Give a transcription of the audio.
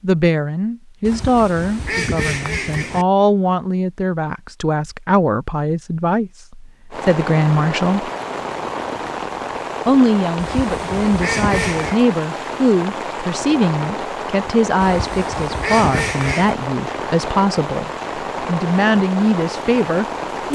The Baron, his daughter, the governess, and all Wantley at their backs to ask our pious advice, said the Grand Marshal. Only young Hubert grinned aside to his neighbour, who, perceiving it, kept his eyes fixed as far from that youth as possible, and demanding Nita's favour,